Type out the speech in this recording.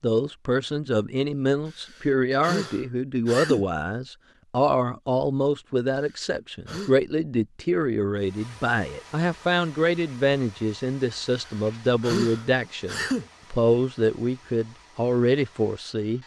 those persons of any mental superiority who do otherwise are, almost without exception, greatly deteriorated by it. I have found great advantages in this system of double redaction. Suppose that we could already foresee